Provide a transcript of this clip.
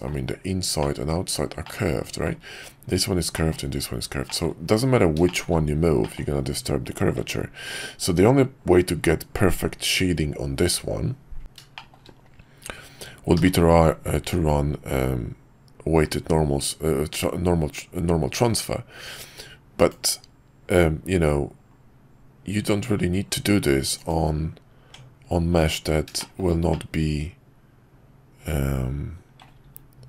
I mean, the inside and outside are curved, right? This one is curved and this one is curved. So it doesn't matter which one you move, you're going to disturb the curvature. So the only way to get perfect shading on this one would be to run weighted normal transfer. But, you know, you don't really need to do this on mesh that will not be